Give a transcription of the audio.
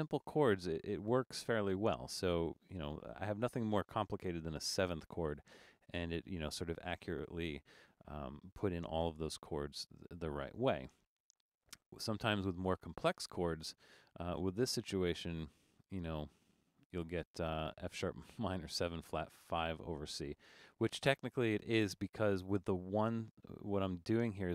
simple chords, it works fairly well. So, you know, I have nothing more complicated than a 7th chord, and it, you know, sort of accurately put in all of those chords the right way. Sometimes with more complex chords, with this situation, you know, you'll get F sharp minor 7 flat 5 over C, which technically it is, because with the one, what I'm doing here